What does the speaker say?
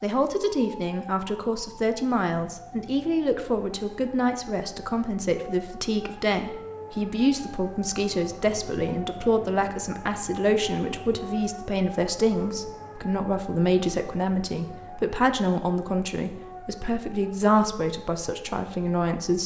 They halted at evening after a course of 30 miles, and eagerly looked forward to a good night's rest to compensate for the fatigue of day. He abused the poor mosquitoes desperately, and deplored the lack of some acid lotion which would have eased the pain of their stings. Could not ruffle the Major's equanimity, but Paganel, on the contrary, was perfectly exasperated by such trifling annoyances.